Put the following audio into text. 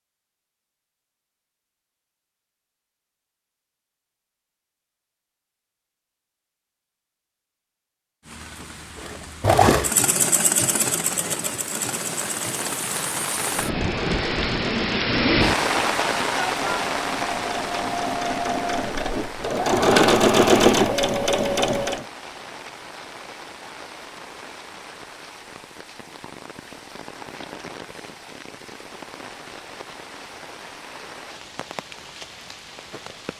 (no speech)